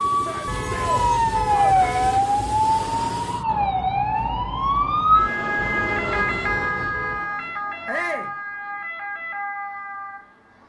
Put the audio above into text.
(no speech)